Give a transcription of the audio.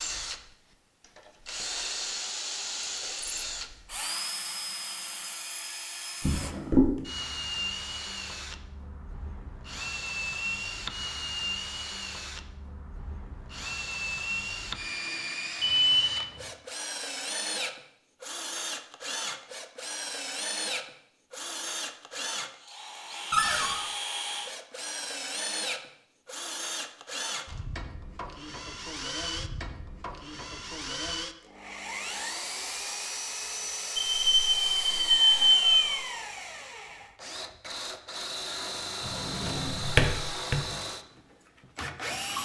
(no speech)